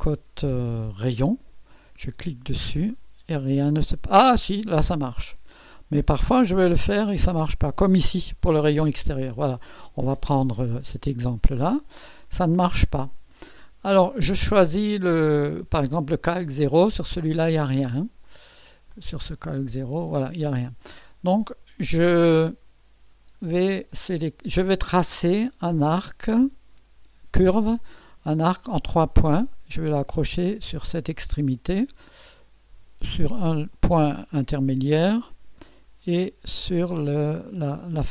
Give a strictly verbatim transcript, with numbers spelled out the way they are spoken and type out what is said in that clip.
cote euh, rayon, je clique dessus et rien ne se passe. Ah si, là ça marche. Mais parfois je vais le faire et ça ne marche pas, comme ici pour le rayon extérieur. Voilà, on va prendre cet exemple-là, ça ne marche pas. Alors je choisis le, par exemple le calque zéro, sur celui-là il n'y a rien. Sur ce calque zéro, voilà, il n'y a rien. Donc je vais, je vais tracer un arc curve, un arc en trois points. Je vais l'accrocher sur cette extrémité, sur un point intermédiaire et sur le, la, la